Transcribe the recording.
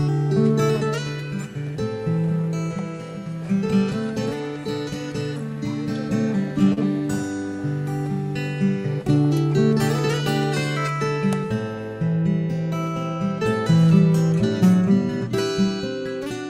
(no speech)